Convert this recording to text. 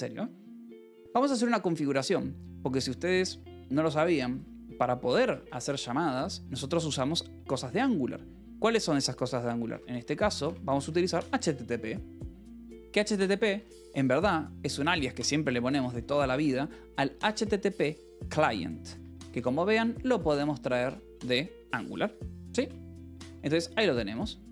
serio? Vamos a hacer una configuración, porque si ustedes no lo sabían, para poder hacer llamadas, nosotros usamos cosas de Angular. ¿Cuáles son esas cosas de Angular? En este caso, vamos a utilizar HTTP. Que HTTP, en verdad, es un alias que siempre le ponemos de toda la vida al HTTP client, que como vean, lo podemos traer de Angular, ¿sí? Entonces, ahí lo tenemos.